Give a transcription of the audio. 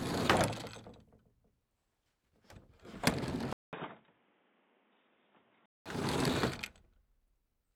(no speech)